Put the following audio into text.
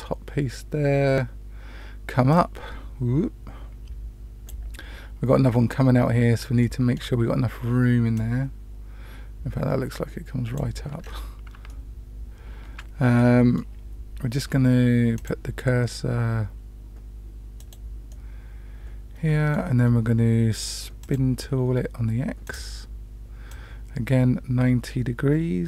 top piece there, come up. Whoop. We've got another one coming out here, so we need to make sure we've got enough room in there. In fact, that looks like it comes right up. We're just going to put the cursor here, and then we're going to spin tool it on the X. Again, 90 degrees.